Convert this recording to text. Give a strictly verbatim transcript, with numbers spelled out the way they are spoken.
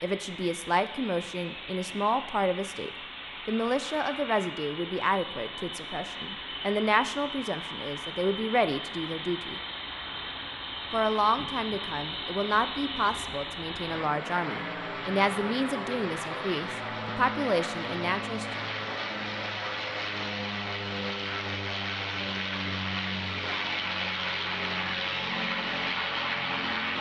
if it should be a slight commotion in a small part of a state, the militia of the residue would be adequate to its suppression, and the national presumption is that they would be ready to do their duty. For a long time to come, it will not be possible to maintain a large army, and as the means of doing this increase, the population and natural strength